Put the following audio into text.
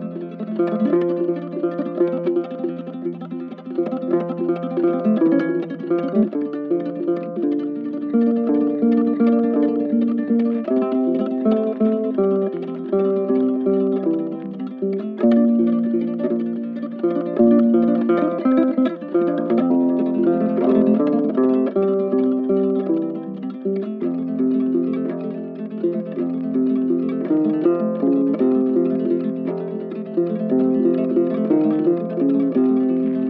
(no speech)